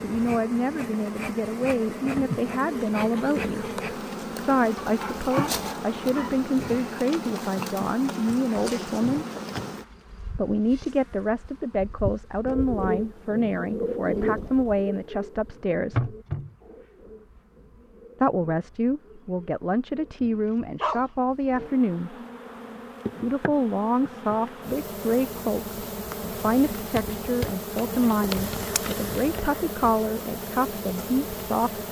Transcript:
You know I've never been able to get away, even if they had been all about me. Besides, I suppose I should have been considered crazy if I'd gone, me, an oldish woman. But we need to get the rest of the bedclothes out on the line for an airing before I pack them away in the chest upstairs. That will rest you. We'll get lunch at a tea room and shop all the afternoon. Beautiful, long, soft, thick gray cloaks, finest texture and silken lining, with a great puffy collar and cuffs of deep, soft